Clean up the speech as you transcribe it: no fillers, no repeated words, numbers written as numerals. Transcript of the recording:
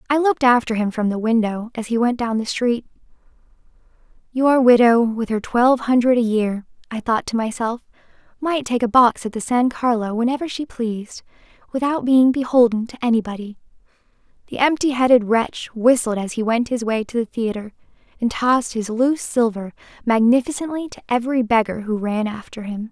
I looked after him from the window as he went down the street. Your widow, with her $1,200 a year, I thought to myself, might take a box at the San Carlo whenever she pleased, without being beholden to anybody. The empty-headed wretch whistled as he went his way to the theater, and tossed his loose silver magnificently to every beggar who ran after him.